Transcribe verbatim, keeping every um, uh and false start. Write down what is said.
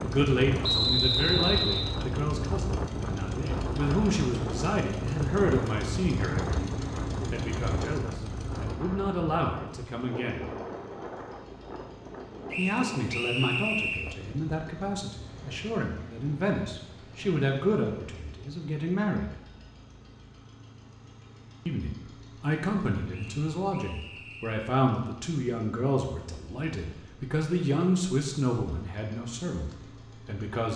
The good lady told me that very likely the girl's cousin, Nadia, with whom she was residing, had heard of my seeing her every evening, had become jealous, and would not allow her to come again. He asked me to let my daughter go to him in that capacity, assuring me that in Venice she would have good opportunities of getting married. Evening, I accompanied him to his lodging, where I found that the two young girls were delighted because the young Swiss nobleman had no servant, and because